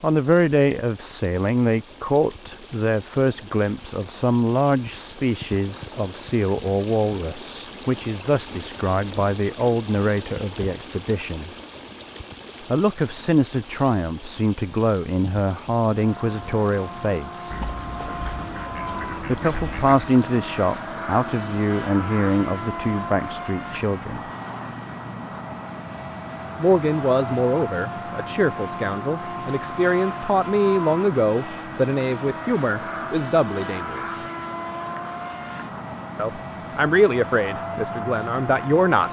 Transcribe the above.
On the very day of sailing, they caught their first glimpse of some large species of seal or walrus, which is thus described by the old narrator of the expedition. A look of sinister triumph seemed to glow in her hard inquisitorial face. The couple passed into the shop, out of view and hearing of the two backstreet children. Morgan was, moreover, a cheerful scoundrel, and experience taught me long ago that a knave with humor is doubly dangerous. So, I'm really afraid, Mr. Glenarm, that you're not